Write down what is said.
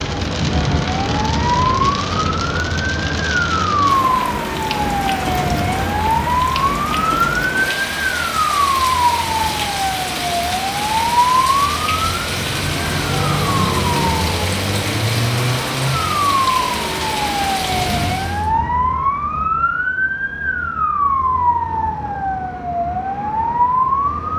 (no speech)